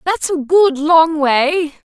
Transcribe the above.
That's a good long way.